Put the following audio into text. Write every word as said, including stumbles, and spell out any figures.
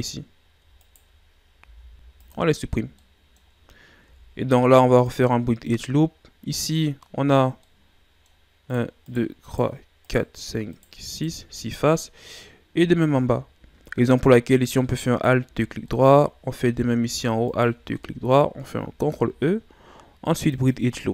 ici. On les supprime. Et donc là, on va refaire un build each loop. Ici, on a un, deux, trois, quatre, cinq, six, six faces. Et de même en bas. Raison pour laquelle ici, on peut faire un Alt, clic droit. On fait de même ici en haut, Alt, clic droit. On fait un contrôle E. Ensuite, build each loop.